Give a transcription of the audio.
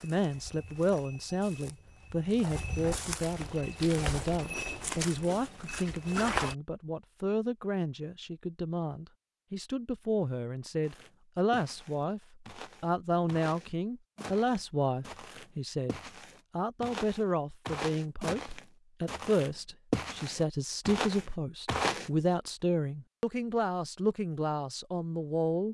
The man slept well and soundly, for he had walked about a great deal in the day, but his wife could think of nothing but what further grandeur she could demand. He stood before her and said, "Alas, wife, art thou now king?" "Alas, wife," he said, "art thou better off for being pope?" At first she sat as stiff as a post, without stirring. Looking glass on the wall,